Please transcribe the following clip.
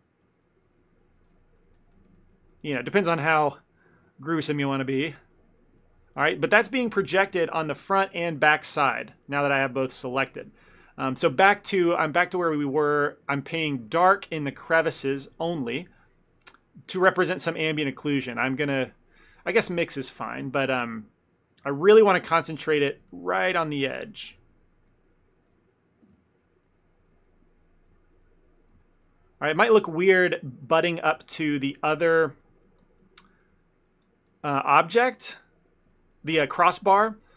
You know, it depends on how gruesome you want to be. All right, but that's being projected on the front and back side now that I have both selected. So I'm back to where we were. I'm painting dark in the crevices only to represent some ambient occlusion. I'm gonna, I guess mix is fine, but I really want to concentrate it right on the edge. All right, it might look weird butting up to the other object, the crossbar,